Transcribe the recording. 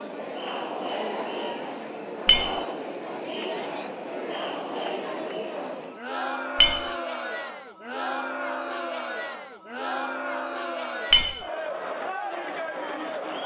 (no speech)